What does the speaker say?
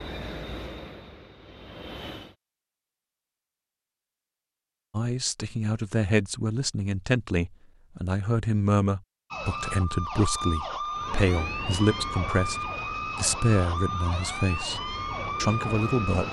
Eyes sticking out of their heads were listening intently, and I heard him murmur. Doctor entered brusquely, pale, his lips compressed, despair written on his face. Trunk of a little birch